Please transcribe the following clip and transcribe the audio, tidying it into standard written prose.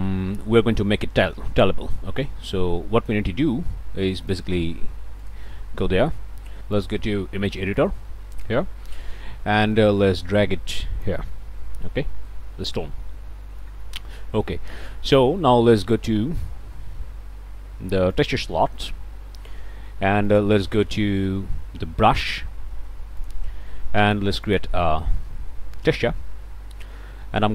we're going to make it tellable. Okay, so what we need to do is basically go there. Let's go to image editor here, and let's drag it here. Okay, the stone. Okay, so now let's go to the texture slot, and let's go to the brush, and let's create a texture, and I'm